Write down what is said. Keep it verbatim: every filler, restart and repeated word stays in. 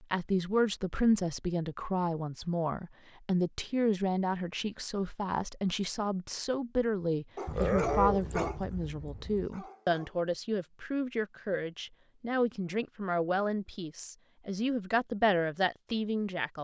At these words the princess began to cry once more, and the tears ran down her cheeks so fast, and she sobbed so bitterly, that her father felt quite miserable too. "Done, Tortoise, you have proved your courage; now we can drink from our well in peace, as you have got the better of that thieving jackal."